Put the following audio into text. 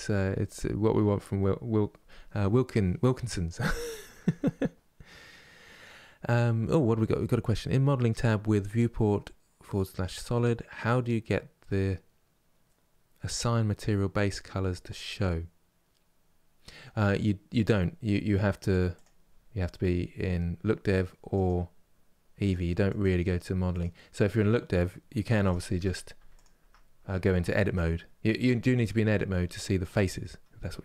It's what we want from Wilkinson's. What have we got? We've got a question. In modeling tab with viewport /solid, how do you get the assign material base colors to show? You don't. You have to be in LookDev or Eevee. You don't really go to modeling. So if you're in LookDev, you can obviously just go into edit mode. You do need to be in edit mode to see the faces. If that's what